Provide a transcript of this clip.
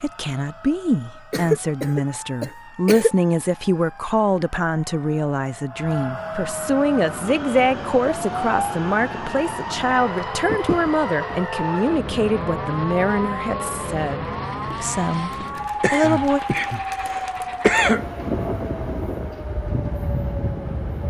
"It cannot be," answered the minister, listening as if he were called upon to realize a dream. Pursuing a zigzag course across the marketplace, the child returned to her mother and communicated what the mariner had said. "Sam, a little boy..."